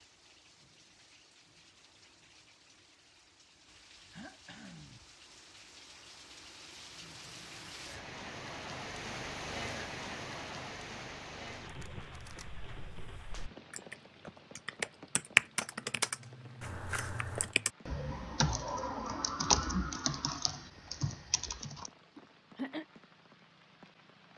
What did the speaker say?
(no speech)